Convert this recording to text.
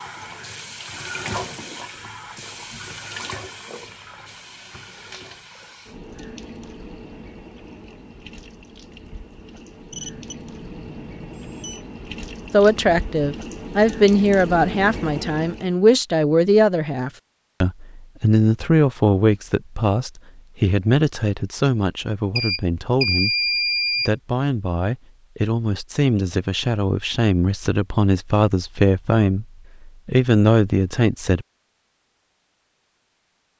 So attractive. I've been here about half my time and wished I were the other half. And in the 3 or 4 weeks that passed, he had meditated so much over what had been told him, that by and by it almost seemed as if a shadow of shame rested upon his father's fair fame, even though the attaint said